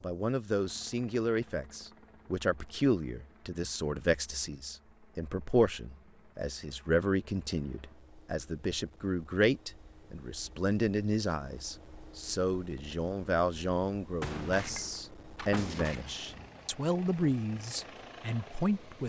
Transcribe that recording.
by one of those singular effects which are peculiar to this sort of ecstasies. In proportion as his reverie continued, as the bishop grew great and resplendent in his eyes, so did Jean Valjean grow less and vanish. Swell the breeze and point with